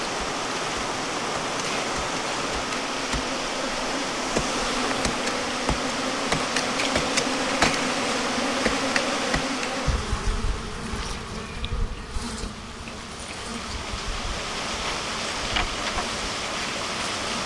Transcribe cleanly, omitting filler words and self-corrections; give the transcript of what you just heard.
(no speech)